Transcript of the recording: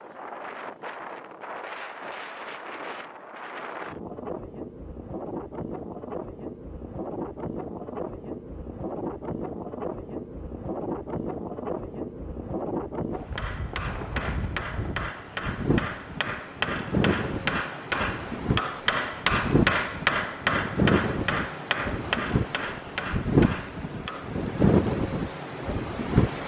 (no speech)